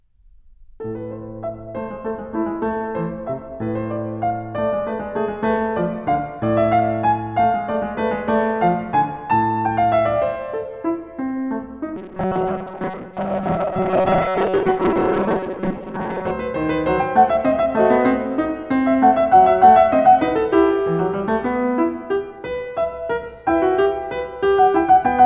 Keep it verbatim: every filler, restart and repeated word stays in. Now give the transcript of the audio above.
(no speech)